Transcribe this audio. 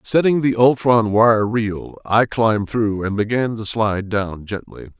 Setting the Ultron wire reel, I climbed through and began to slide down gently.